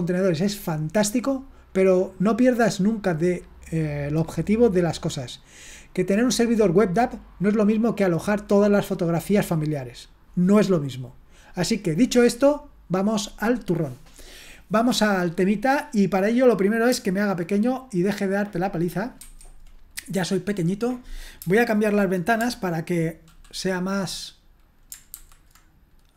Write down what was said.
contenedores es fantástico, pero no pierdas nunca el objetivo de las cosas. Que tener un servidor web DApp no es lo mismo que alojar todas las fotografías familiares. No es lo mismo. Así que dicho esto, vamos al turrón. Vamos al temita y para ello lo primero es que me haga pequeño y deje de darte la paliza. Ya soy pequeñito. Voy a cambiar las ventanas para que sea más